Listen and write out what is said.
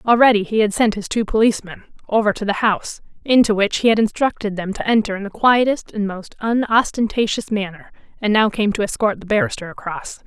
Already he had sent his 2 policemen over to the house, into which he had instructed them to enter in the quietest and most unostentatious manner, and now came to escort the barrister across.